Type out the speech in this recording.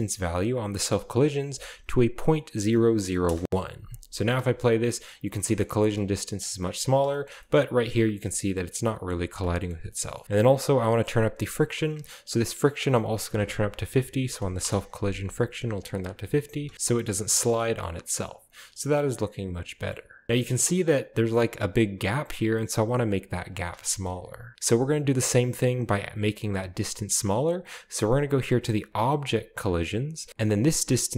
value on the self-collisions to a 0.001. So now if I play this, you can see the collision distance is much smaller, but right here you can see that it's not really colliding with itself. And then also I want to turn up the friction. So this friction I'm also going to turn up to 50. So on the self-collision friction, I'll turn that to 50 so it doesn't slide on itself. So that is looking much better. Now you can see that there's like a big gap here, and so I want to make that gap smaller. So we're going to do the same thing by making that distance smaller. So we're going to go here to the object collisions, and then this distance